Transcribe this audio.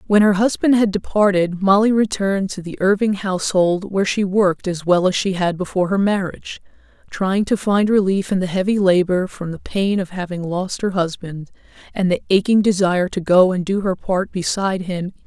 When her husband had departed, Molly returned to the Irving household where she worked as well as she had before her marriage, trying to find relief in the heavy labor from the pain of having lost her husband and the aching desire to go and do her part beside him